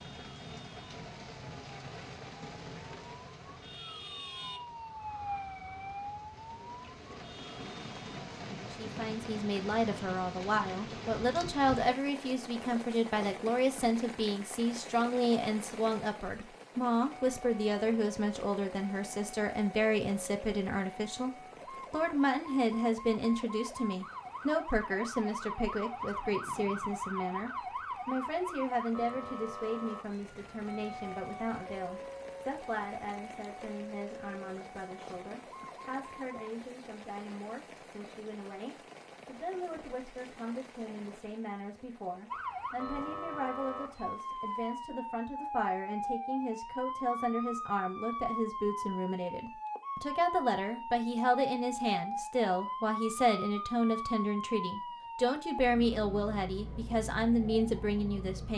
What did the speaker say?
She finds he's made light of her all the while, but little child ever refused to be comforted by that glorious sense of being seized strongly and swung upward. "Ma," whispered the other, who was much older than her sister and very insipid and artificial. "Lord Muttonhead has been introduced to me." "No, Perker," said Mr. Pickwick, with great seriousness of manner. "My friends here have endeavoured to dissuade me from this determination, but without avail. Seth Lad," Adam said, putting his arm on his brother's shoulder, "hast heard anything from Dinah Morse since she went away?" The Dunlord whisper come to tune in the same manner as before, and pending the arrival of the toast, advanced to the front of the fire, and taking his coat-tails under his arm, looked at his boots and ruminated. Took out the letter, but he held it in his hand, still, while he said in a tone of tender entreaty, "Don't you bear me ill will, Hetty, because I'm the means of bringing you this pain.